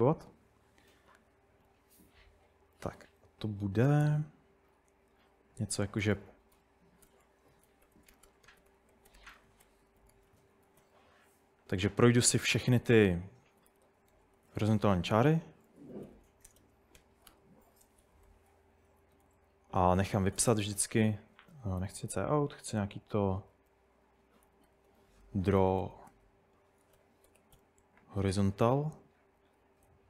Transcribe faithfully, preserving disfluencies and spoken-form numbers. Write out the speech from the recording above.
Tak, to bude něco jakože takže projdu si všechny ty horizontální čáry a nechám vypsat vždycky, no, nechci cout, chci nějaký to draw horizontal.